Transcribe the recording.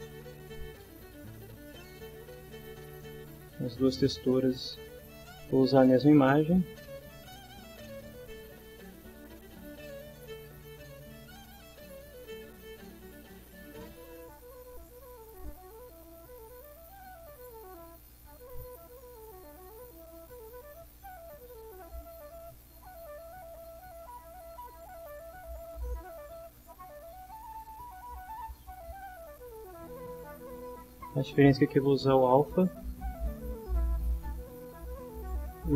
As duas texturas, vou usar a mesma imagem. A diferença é que aqui eu vou usar o alpha